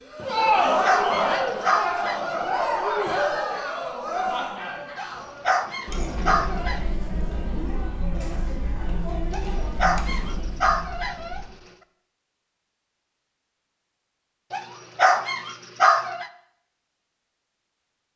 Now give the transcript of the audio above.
(no speech)